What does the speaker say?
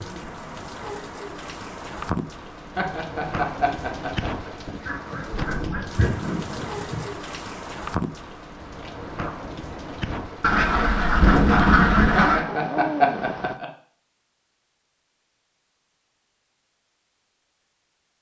(no speech)